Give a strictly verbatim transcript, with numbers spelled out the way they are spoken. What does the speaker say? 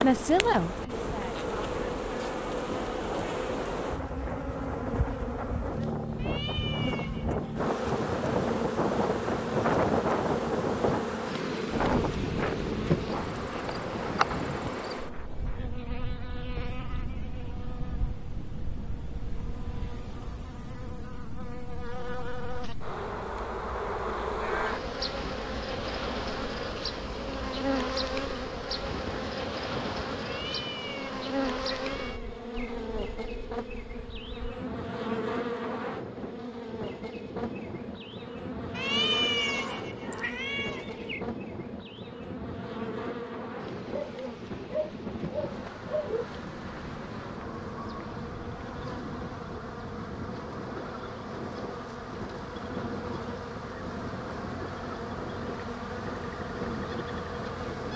Na Zillow.